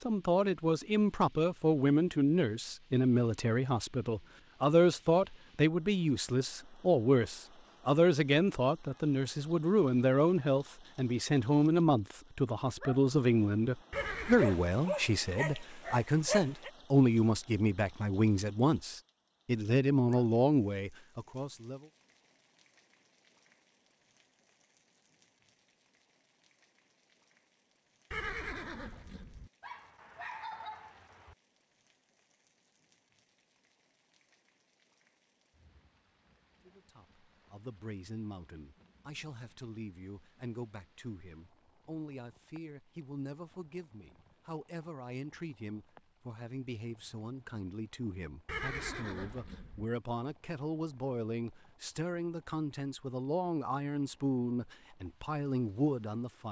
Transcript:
Some thought it was improper for women to nurse in a military hospital. Others thought they would be useless, or worse. Others again thought that the nurses would ruin their own health and be sent home in a month to the hospitals of England. "Very well," she said, "I consent. Only you must give me back my wings at once." It led him on a long way across level. To the top of the Brazen Mountain. I shall have to leave you and go back to him. Only I fear he will never forgive me, however I entreat him, for having behaved so unkindly to him. At a stove, whereupon a kettle was boiling, stirring the contents with a long iron spoon, and piling wood on the fire.